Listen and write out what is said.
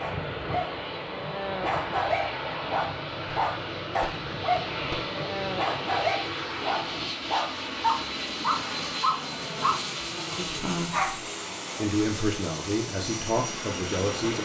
Into impersonality as he talked of the jealousies